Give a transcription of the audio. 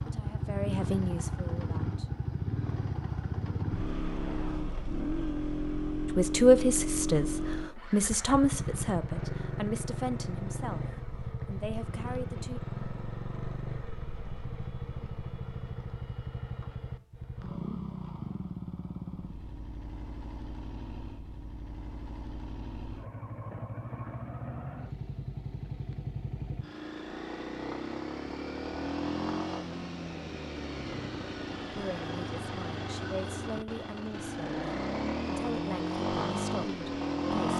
But I have very heavy news for you that. With two of his sisters, Mrs. Thomas Fitzherbert and Mr. Fenton himself, and they have carried the two... She rode slowly and more slowly, until at length the car stopped, placed